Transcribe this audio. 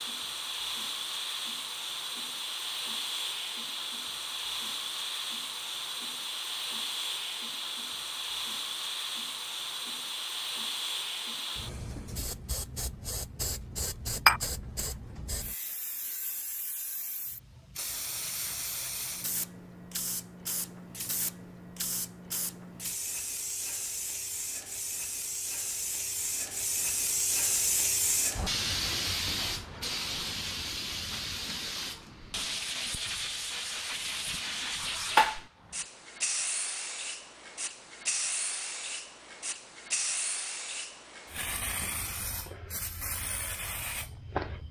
(no speech)